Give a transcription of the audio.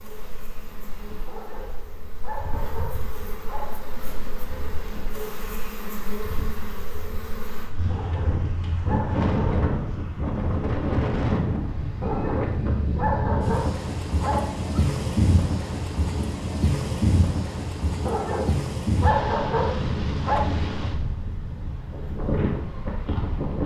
(no speech)